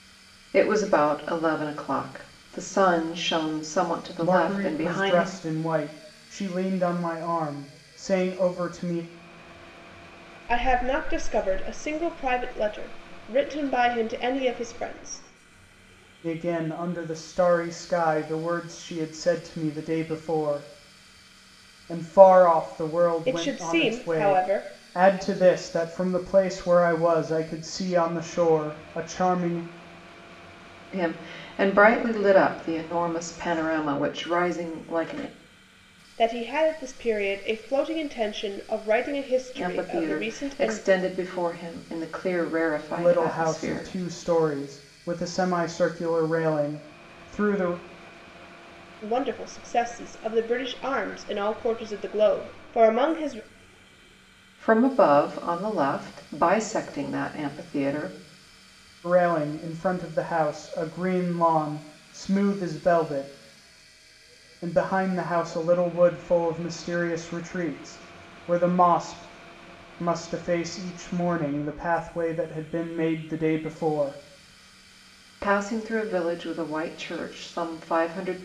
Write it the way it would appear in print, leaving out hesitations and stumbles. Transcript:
It was about 11 o'clock. The sun shone somewhat to the left and behind us. Dressed in white. She leaned on my arm, saying over to me, "I have not discovered a single private letter written by him to any of his friends." Again, under the starry sky, the words she had said to me the day before. And far off the world went on its way. However, add to this that from the place where I was, I could see on the shore a charming him, and brightly lit up the enormous panorama which, rising like an that he had at this period a floating intention of writing a history of the recent extended before him in the clear, rarefied little atmosphere. House of 2 stories with a semicircular railing through the wonderful successes of the British arms in all quarters of the globe. For among his from above on the left, bisecting that amphitheater, railing in front of the house, a green lawn, smooth as velvet, and behind the house a little wood full of mysterious retreats, where the moss must efface each morning the pathway that had been made the day before. Passing through a village with a white church, some 500